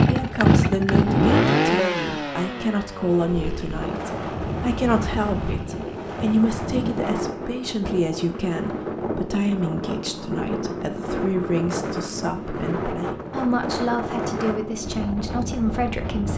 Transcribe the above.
Here comes the main event to tell you I cannot call on you tonight. I cannot help it, and you must take it as patiently as you can, but I am engaged tonight at the Three Rings to sup and play. How much love had to do with this change, not even Frederick himself.